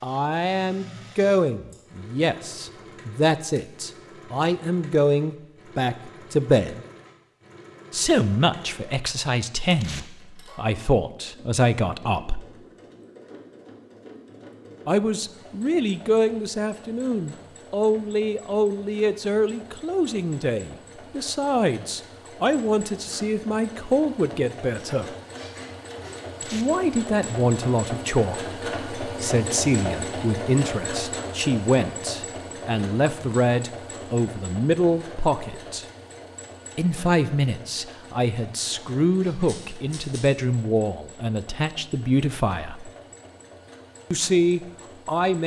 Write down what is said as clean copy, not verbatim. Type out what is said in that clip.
I am going. Yes, that's it. I am going back to bed. So much for exercise 10, I thought as I got up. I was really going this afternoon, only it's early closing day. Besides, I wanted to see if my cold would get better. Why did that want a lot of chalk? Said Celia with interest. She went and left the red over the middle pocket. In 5 minutes, I had screwed a hook into the bedroom wall and attached the beautifier. You see, I